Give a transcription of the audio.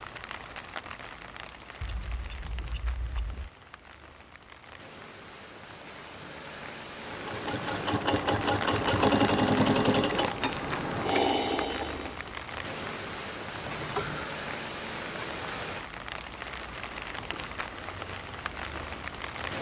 (no speech)